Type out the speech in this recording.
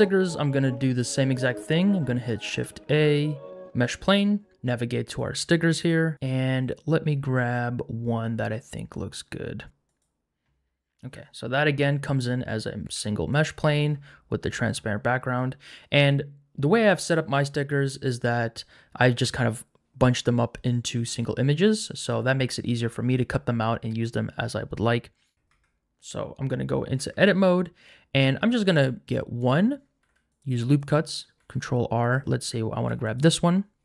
stickers, I'm going to do the same exact thing. I'm going to hit Shift A, mesh plane, navigate to our stickers here, and let me grab one that I think looks good. Okay, so that again comes in as a single mesh plane with the transparent background. And the way I've set up my stickers is that I just kind of bunch them up into single images. So that makes it easier for me to cut them out and use them as I would like. So I'm going to go into edit mode and I'm just going to get one, use loop cuts, Control R. Let's say I want to grab this one.